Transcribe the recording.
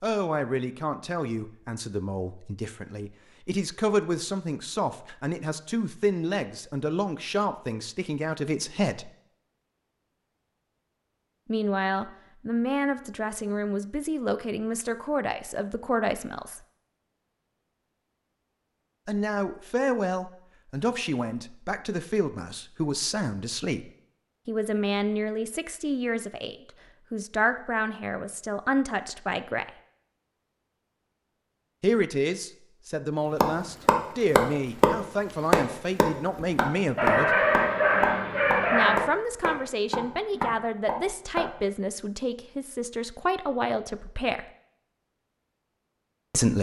"Oh, I really can't tell you," answered the mole indifferently. "It is covered with something soft, and it has 2 thin legs and a long sharp thing sticking out of its head." Meanwhile, the man of the dressing room was busy locating Mr. Cordyce of the Cordyce Mills. "And now, farewell." And off she went, back to the field mouse, who was sound asleep. He was a man nearly 60 years of age, whose dark brown hair was still untouched by grey. "Here it is," said the mole at last. "Dear me, how thankful I am fate did not make me a bird." Now, from this conversation, Benny gathered that this tight business would take his sisters quite a while to prepare. Presently,